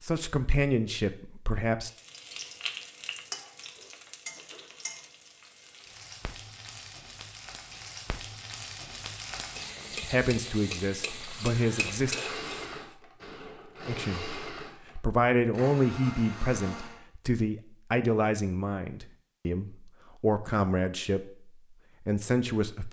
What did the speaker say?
Such companionship, perhaps. Happens to exist, but his existence provided only he be present to the idealizing mind, or comradeship and sensuous